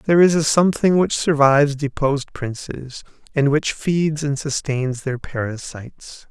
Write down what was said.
There is a something which survives deposed princes, and which feeds and sustains their parasites.